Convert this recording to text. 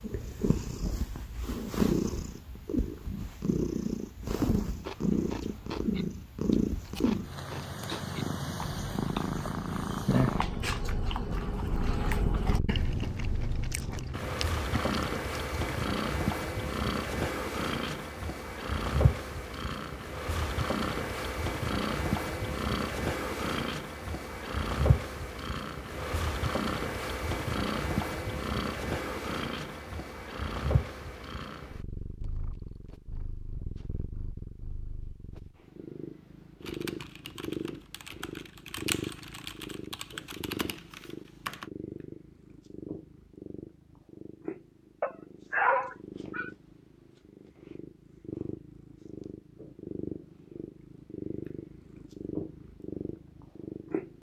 (no speech)